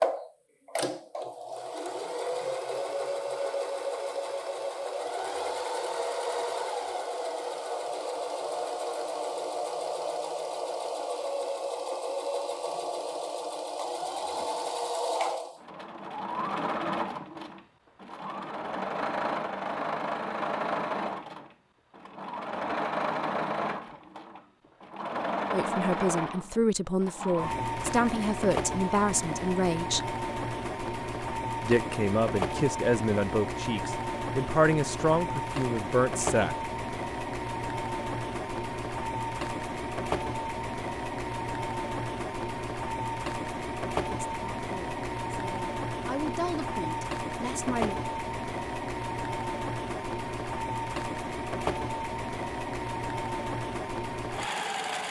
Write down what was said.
From her bosom and threw it upon the floor, stamping her foot in embarrassment and rage. Dick came up and kissed Esmond on both cheeks, imparting a strong perfume of burnt sack. I will dull the point, lest my lord.